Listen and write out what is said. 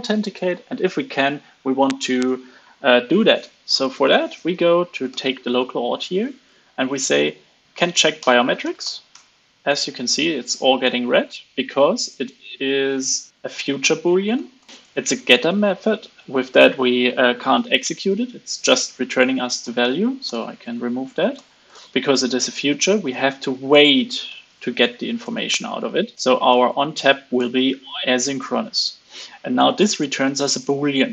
authenticate, and if we can, we want to do that. So for that, we go to take the local auth here, and we say, can check biometrics. As you can see, it's all getting red because it is a future Boolean. It's a getter method. With that, we can't execute it. It's just returning us the value. So I can remove that. Because it is a future, we have to wait to get the information out of it. So our on-tap will be asynchronous. And now this returns us a Boolean.